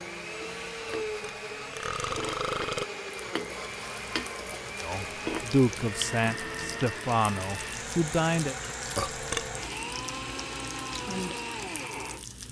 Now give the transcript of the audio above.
Duke of San Stefano, who dined at